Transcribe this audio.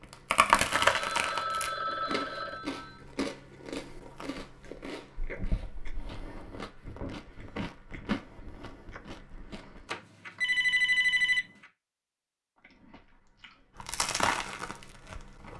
(no speech)